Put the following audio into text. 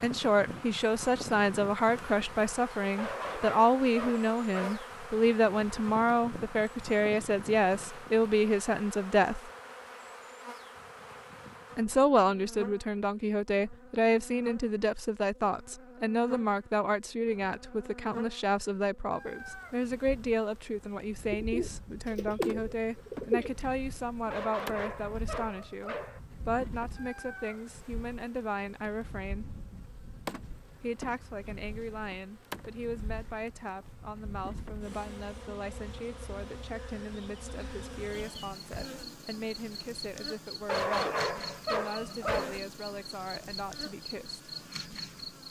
In short, he shows such signs of a heart crushed by suffering that all we who know him believe that when tomorrow the fair Quiteria says yes, it will be his sentence of death. And so well understood, returned Don Quixote, that I have seen into the depths of thy thoughts, and know the mark thou art shooting at with the countless shafts of thy proverbs. There is a great deal of truth in what you say, niece, returned Don Quixote, and I could tell you somewhat about birth that would astonish you. But, not to mix up things, human and divine, I refrain. He attacked like an angry lion, but he was met by a tap on the mouth from the button of the licentiate sword that checked him in the midst of his furious onset, and made him kiss it as if it were a relic, though not as devoutly as relics are and ought to be kissed.